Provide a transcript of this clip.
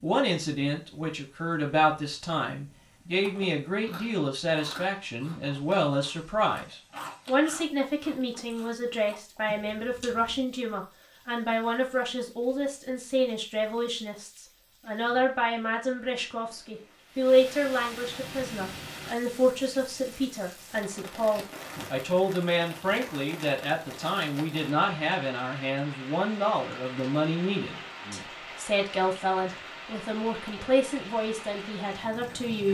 One incident, which occurred about this time, gave me a great deal of satisfaction as well as surprise. One significant meeting was addressed by a member of the Russian Duma and by one of Russia's oldest and sanest revolutionists, another by Madame Breshkovsky, who later languished a prisoner in the fortress of St. Peter and St. Paul. I told the man frankly that at the time we did not have in our hands $1 of the money needed. Said Gilfillan, with a more complacent voice than he had hitherto used.